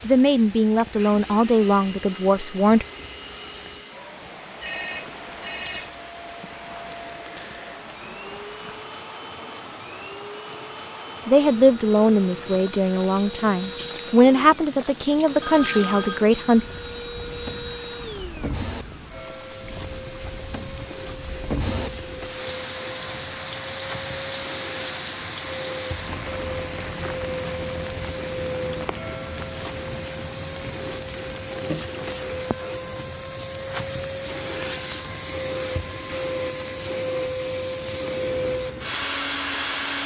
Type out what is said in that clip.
The maiden being left alone all day long, the good dwarfs warned her. They had lived alone in this way during a long time, when it happened that the king of the country held a great hunt.